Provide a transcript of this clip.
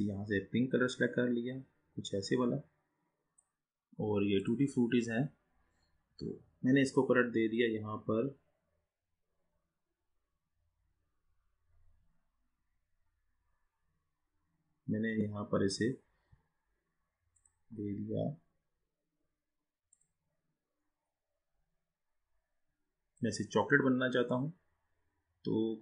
यहाँ से pink colour select कर लिया, कुछ ऐसे वाला, और ये टूटी फ्रूटीज है तो मैंने इसको कलर दे दिया यहाँ पर इसे दे दिया मैं इसे चॉकलेट बनना चाहता हूँ तो